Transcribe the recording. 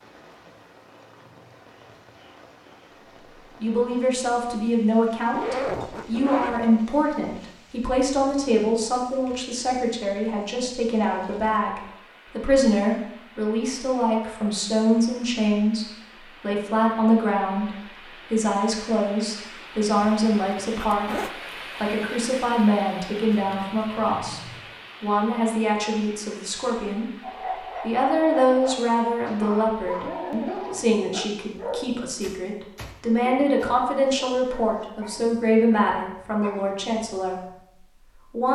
You believe yourself to be of no account? You are important. He placed on the table something which the secretary had just taken out of the bag. The prisoner, released alike from stones and chains, lay flat on the ground, his eyes closed, his arms and legs apart, like a crucified man taken down from a cross. One has the attributes of the scorpion, the other those rather of the leopard, seeing that she could keep a secret, demanded a confidential report of so grave a matter from the Lord Chancellor.